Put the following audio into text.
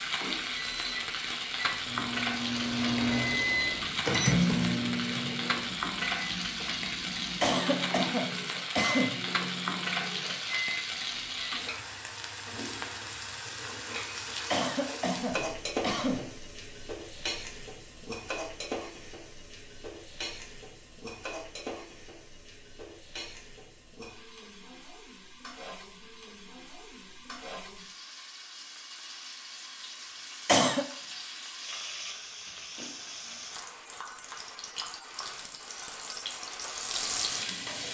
(no speech)